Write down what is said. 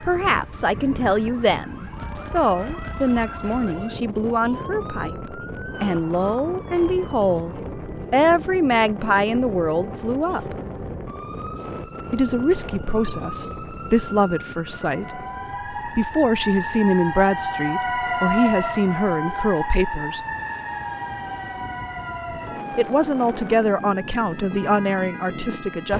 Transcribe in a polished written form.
Perhaps I can tell you then." So the next morning she blew on her pipe, and lo and behold, every magpie in the world flew up. It is a risky process, this love at first sight. Before she has seen him in Bradstreet, or he has seen her in curl papers. It wasn't altogether on account of the unerring artistic adjustment